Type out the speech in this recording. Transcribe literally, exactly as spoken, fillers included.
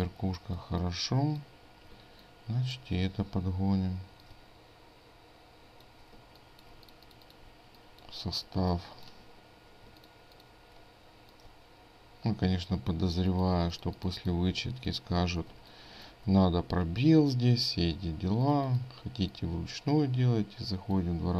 Верхушка хорошо. Значит, и это подгоним. Состав. Ну, конечно, подозреваю, что после вычетки скажут, надо пробел здесь, все эти дела. Хотите вручную делать, заходим два